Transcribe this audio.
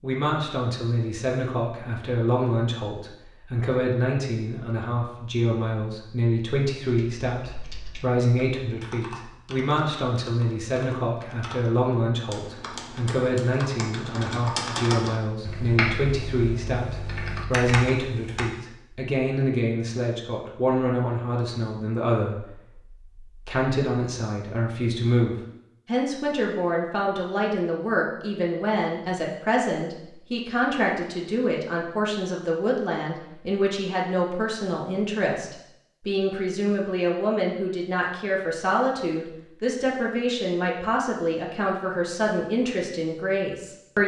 We marched on till nearly 7 o'clock after a long lunch halt and covered 19.5 geomiles, nearly 23 stacked, rising 800 feet. We marched on till nearly 7 o'clock after a long lunch halt and covered 19.5 geomiles, nearly 23 stacked, rising 800 feet. Again and again the sledge got one runner on harder snow than the other, canted on its side and refused to move. Hence Winterbourne found delight in the work even when, as at present, he contracted to do it on portions of the woodland in which he had no personal interest. Being presumably a woman who did not care for solitude, this deprivation might possibly account for her sudden interest in Grace.